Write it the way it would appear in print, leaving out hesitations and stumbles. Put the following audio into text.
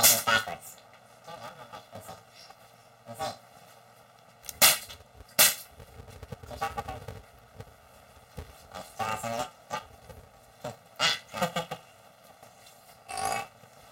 (no speech)